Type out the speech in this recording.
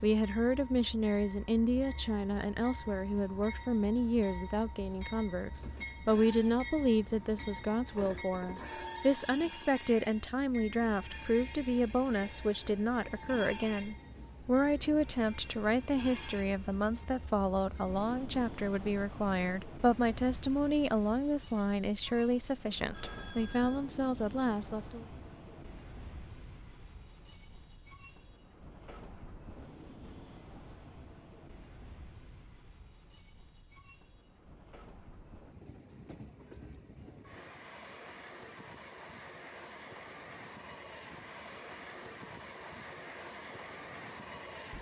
We had heard of missionaries in India, China, and elsewhere who had worked for many years without gaining converts, but we did not believe that this was God's will for us. This unexpected and timely draft proved to be a bonus which did not occur again. Were I to attempt to write the history of the months that followed, a long chapter would be required, but my testimony along this line is surely sufficient. They found themselves at last left alone.